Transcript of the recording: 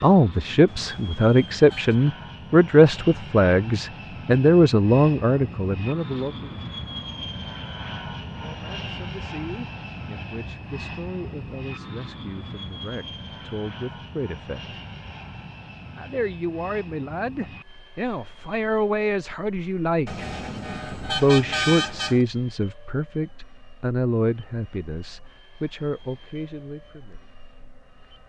All the ships, without exception, were dressed with flags, and there was a long article in one of the local Maps of the Sea, in which the story of Ella's rescue from the wreck told with great effect. Ah, there you are, my lad. Now, fire away as hard as you like. Those short seasons of perfect, unalloyed happiness which are occasionally permitted.